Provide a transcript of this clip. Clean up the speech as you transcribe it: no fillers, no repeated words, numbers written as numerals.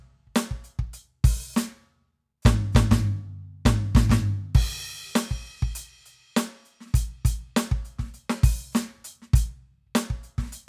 (no speech)